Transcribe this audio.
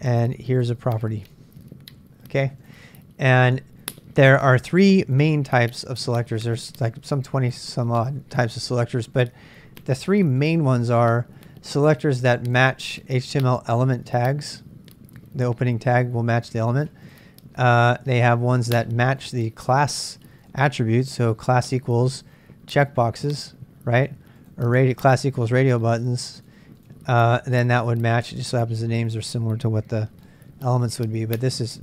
and here's a property. Okay, and there are 3 main types of selectors. There's like some 20 some odd types of selectors, but the 3 main ones are selectors that match HTML element tags. The opening tag will match the element. They have ones that match the class attributes, so class equals checkboxes, right? Or class equals radio buttons. Then that would match. It just so happens the names are similar to what the elements would be, but this is